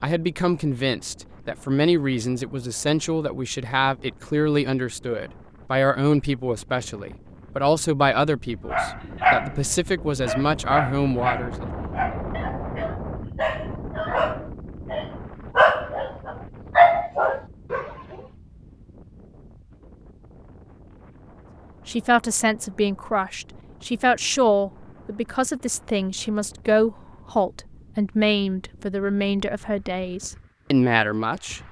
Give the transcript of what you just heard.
I had become convinced that for many reasons it was essential that we should have it clearly understood, by our own people especially, but also by other peoples, that the Pacific was as much our home waters. She felt a sense of being crushed. She felt sure that because of this thing she must go halt and maimed for the remainder of her days. Didn't matter much.